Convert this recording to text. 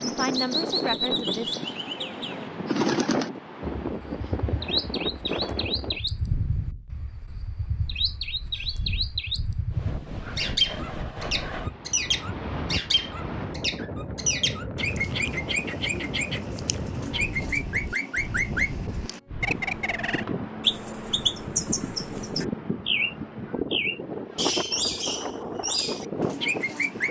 Find numbers and records of this.